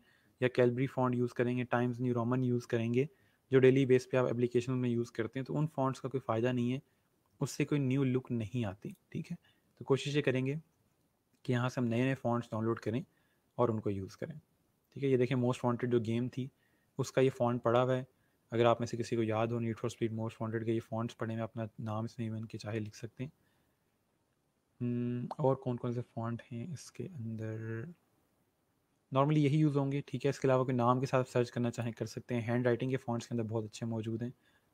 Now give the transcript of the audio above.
या कैलबरी font use करेंगे, times new Roman use करेंगे, जो डेली बेस पे आप एप्लीकेशन में यूज़ करते हैं, तो उन फॉन्ट्स का कोई फ़ायदा नहीं है, उससे कोई न्यू लुक नहीं आती। ठीक है, तो कोशिश ये करेंगे कि यहाँ से हम नए नए फॉन्ट्स डाउनलोड करें और उनको यूज़ करें। ठीक है, ये देखें मोस्ट वांटेड जो गेम थी उसका ये फ़ॉन्ट पड़ा हुआ है। अगर आप में से किसी को याद हो need for speed most wanted के ये फ़ॉन्ट्स पढ़े हुए, अपना नाम इसमें इवन के चाहे लिख सकते हैं। और कौन कौन से फ़ॉन्ट हैं इसके अंदर, नॉर्मली यही यूज़ होंगे। ठीक है, इसके अलावा कोई नाम के साथ सर्च करना चाहें कर सकते हैं। हैंड राइटिंग के फ़ॉन्ट्स के अंदर बहुत अच्छे मौजूद हैं,